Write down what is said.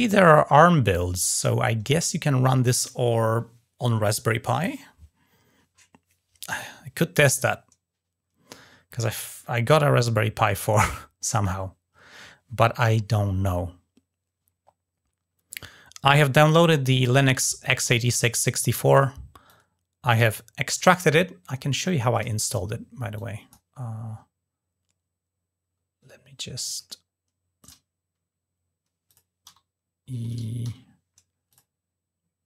There are ARM builds, so I guess you can run this or on Raspberry Pi. I could test that because I got a Raspberry Pi 4 somehow, but I don't know. I have downloaded the Linux x86 64. I have extracted it. I can show you how I installed it, by the way. Let me just...